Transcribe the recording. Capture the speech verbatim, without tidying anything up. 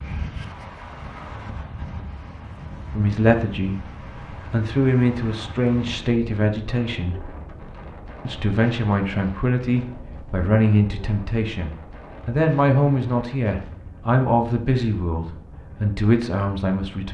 from his lethargy and threw him into a strange state of agitation, which to venture my tranquillity by running into temptation. And then my home is not here. I'm of the busy world, and to its arms I must return.